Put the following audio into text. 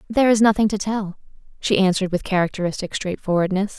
"There is nothing to tell," she answered with characteristic straightforwardness.